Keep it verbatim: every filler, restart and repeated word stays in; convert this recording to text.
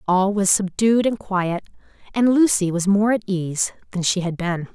All was subdued and quiet, and Lucy was more at ease than she had been.